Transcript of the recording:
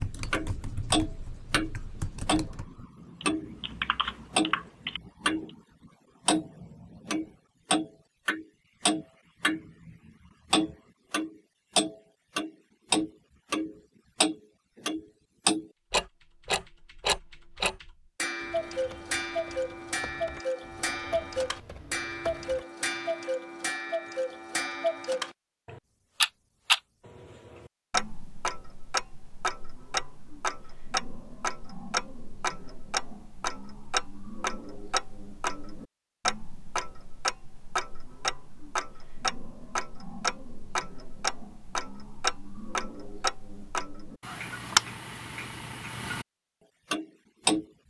(no speech)